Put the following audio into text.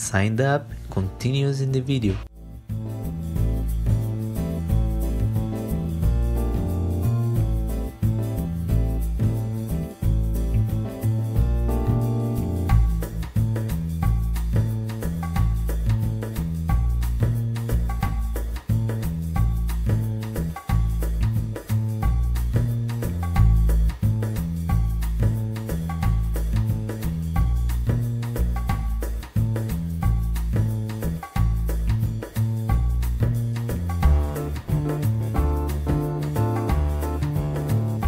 Signed up continues in the video.